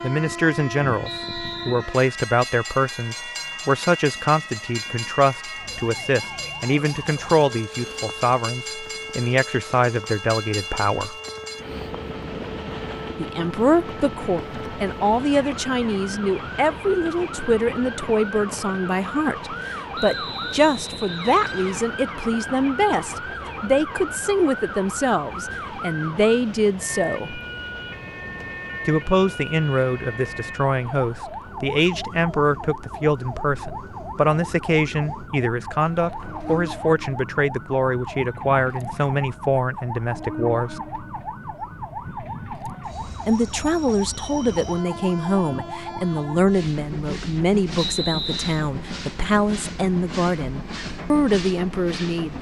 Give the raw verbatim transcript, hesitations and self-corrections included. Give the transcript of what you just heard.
The ministers and generals, who were placed about their persons, were such as Constantine could trust to assist, and even to control these youthful sovereigns in the exercise of their delegated power. The emperor, the court, and all the other Chinese knew every little twitter in the toy bird song by heart. But just for that reason, it pleased them best. They could sing with it themselves, and they did so. To oppose the inroad of this destroying host, the aged emperor took the field in person. But on this occasion, either his conduct or his fortune betrayed the glory which he had acquired in so many foreign and domestic wars. And the travelers told of it when they came home, and the learned men wrote many books about the town, the palace, and the garden. Heard of the emperor's need,